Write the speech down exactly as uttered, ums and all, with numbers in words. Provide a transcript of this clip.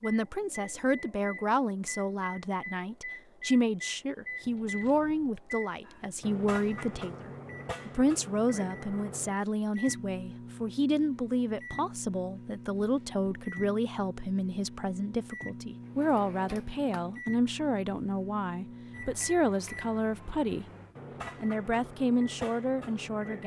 When the princess heard the bear growling so loud that night, she made sure he was roaring with delight as he worried the tailor. The prince rose up and went sadly on his way, for he didn't believe it possible that the little toad could really help him in his present difficulty. We're all rather pale, and I'm sure I don't know why, but Cyril is the color of putty. And their breath came in shorter and shorter